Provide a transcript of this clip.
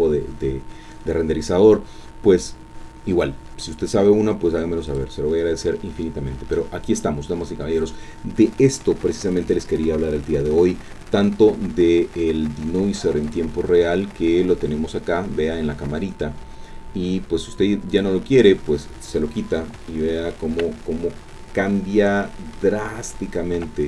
de renderizador, pues igual, si usted sabe una, pues háganmelo saber, se lo voy a agradecer infinitamente. Pero aquí estamos, damas y caballeros, de esto precisamente les quería hablar el día de hoy, tanto del denoiser en tiempo real, que lo tenemos acá, vea en la camarita, y pues si usted ya no lo quiere, pues se lo quita y vea cómo cambia drásticamente